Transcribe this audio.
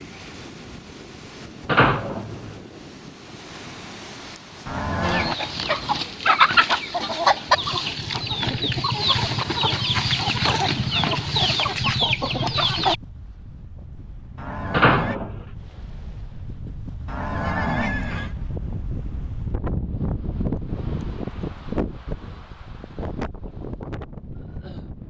(no speech)